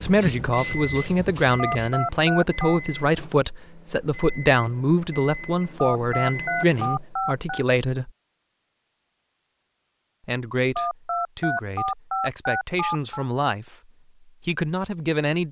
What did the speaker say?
Smerdyakov, who was looking at the ground again and playing with the toe of his right foot, set the foot down, moved the left one forward, and, grinning, articulated. And great, too great, expectations from life. He could not have given any